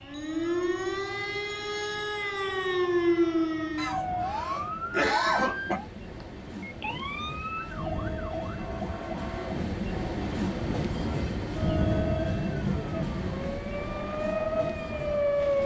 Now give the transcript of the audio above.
(no speech)